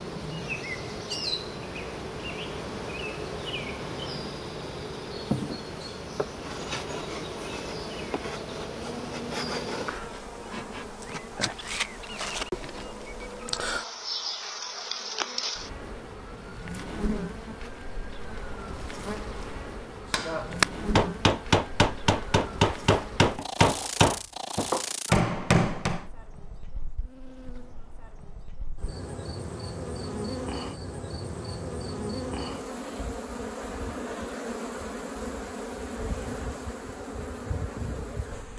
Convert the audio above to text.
(no speech)